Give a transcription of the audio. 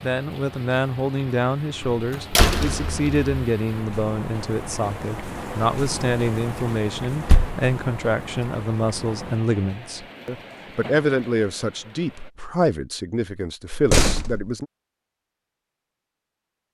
Then, with a man holding down his shoulders, he succeeded in getting the bone into its socket, notwithstanding the inflammation and contraction of the muscles and ligaments. But evidently of such deep, private significance to Phyllis that it was